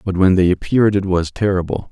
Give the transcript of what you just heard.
but when they appeared it was terrible.